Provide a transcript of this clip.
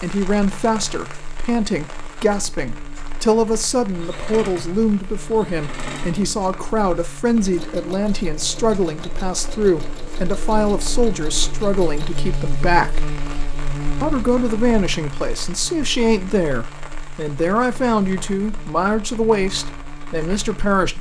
and he ran faster, panting, gasping, till of a sudden the portals loomed before him, and he saw a crowd of frenzied Atlanteans struggling to pass through, and a file of soldiers struggling to keep them back. "Better go to the vanishing place and see if she ain't there. And there I found you two, mired to the waist, and Mr. Parrish